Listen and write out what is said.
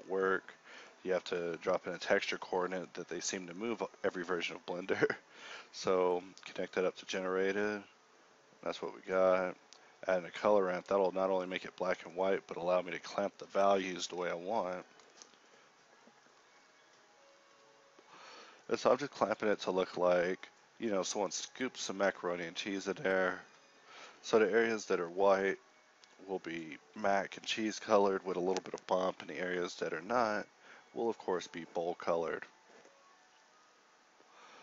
work. You have to drop in a texture coordinate that they seem to move every version of Blender. So connect that up to generated. That's what we got. Add in a color ramp. That'll not only make it black and white, but allow me to clamp the values the way I want. And so I'm just clamping it to look like, you know, someone scoops some macaroni and cheese in there. So the areas that are white will be mac and cheese colored with a little bit of bump, and the areas that are not will of course be bold colored.